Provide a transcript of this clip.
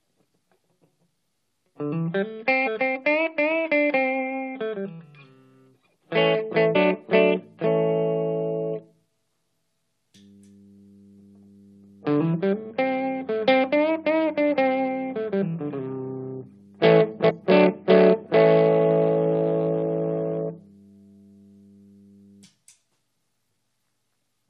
(no speech)